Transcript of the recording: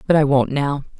but I won't now.